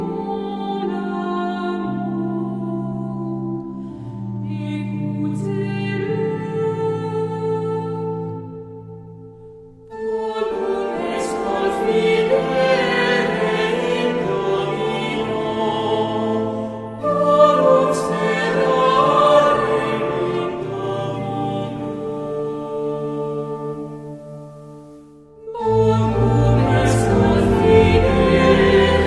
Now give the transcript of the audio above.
(no speech)